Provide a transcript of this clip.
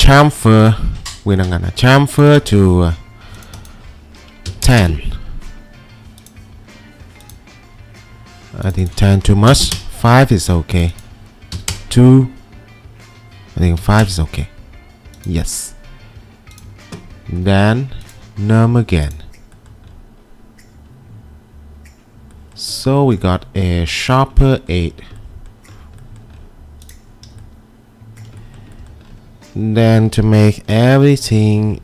chamfer. We're gonna chamfer to 10. I think 10 too much. 5 is okay. 2. I think 5 is okay. Yes. Then num again. So we got a sharper 8. Then to make everything